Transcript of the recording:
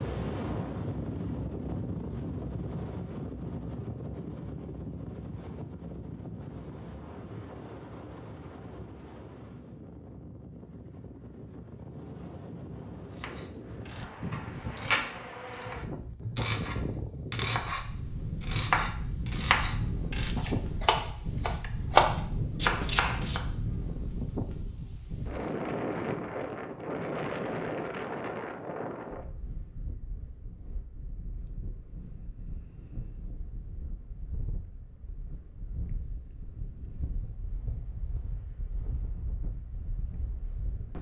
(no speech)